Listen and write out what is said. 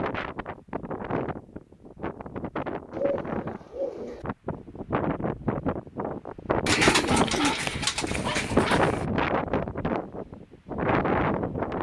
(no speech)